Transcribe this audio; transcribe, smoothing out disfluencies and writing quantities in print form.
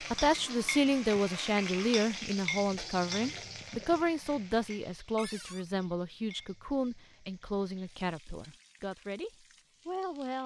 Attached to the ceiling there was a chandelier in a Holland covering, the covering so dusty as closely to resemble a huge cocoon enclosing a caterpillar. Got ready? Well,